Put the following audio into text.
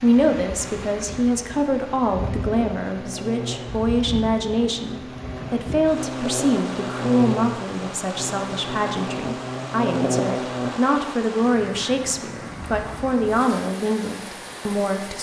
We know this because he has covered all with the glamour of his rich, boyish imagination that failed to perceive the cruel mockery of such selfish pageantry. I answer, not for the glory of Shakespeare, but for the honor of England. More